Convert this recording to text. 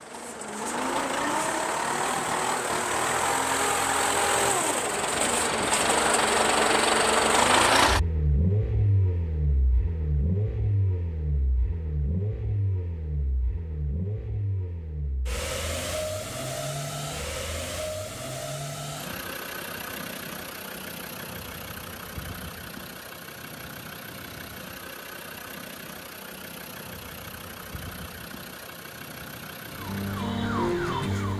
(no speech)